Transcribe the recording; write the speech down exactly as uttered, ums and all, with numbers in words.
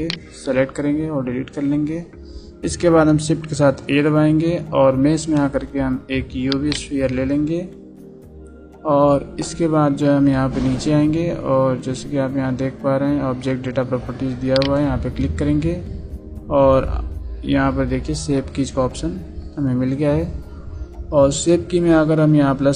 Select करेंगे और delete कर लेंगे। इसके बाद हम शिफ्ट के साथ ए दबाएंगे और मेश में आकर के हम एक यूवी स्फीयर ले लेंगे और इसके बाद जो है हम यहाँ पे नीचे आएंगे और जैसे कि आप यहाँ देख पा रहे हैं ऑब्जेक्ट डेटा प्रॉपर्टीज दिया हुआ है, यहाँ पे क्लिक करेंगे और यहाँ पर देखिए सेव कीज का ऑप्शन हमें मिल गया है और सेव की में अगर हम यहाँ प्लस